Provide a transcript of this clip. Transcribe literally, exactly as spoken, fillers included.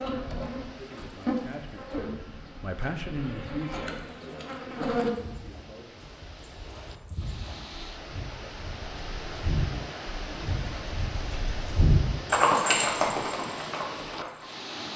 attachment to my passion and enthusiasm for these poetry.